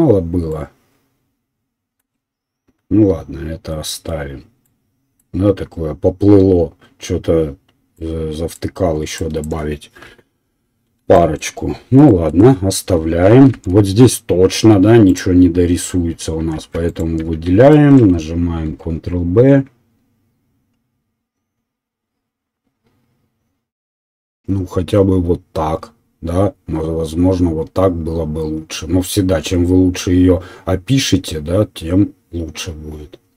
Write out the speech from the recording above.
Мало было. Ну ладно, это оставим. Да, такое поплыло. Что-то завтыкал еще добавить парочку. Ну ладно, оставляем. Вот здесь точно, да, ничего не дорисуется у нас. Поэтому выделяем, нажимаем Ctrl-B. Ну, хотя бы вот так. Да, возможно, вот так было бы лучше. Но всегда, чем вы лучше ее опишете, да, тем лучше будет.